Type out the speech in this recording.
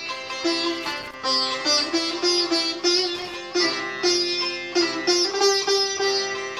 (no speech)